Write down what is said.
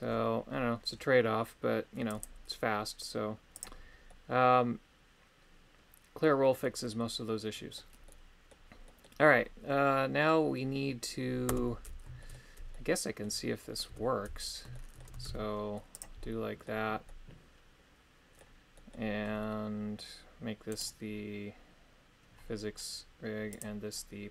So, I don't know, it's a trade-off, but, you know, it's fast, so... Clear role fixes most of those issues. Alright, now we need to... I guess I can see if this works. So, do like that. And make this the physics rig and this the